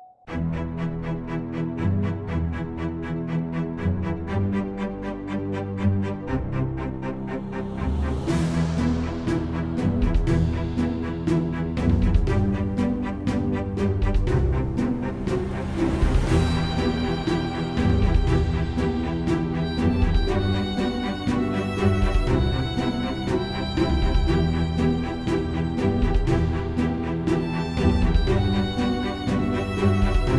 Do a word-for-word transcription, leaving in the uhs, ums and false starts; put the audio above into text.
(no speech)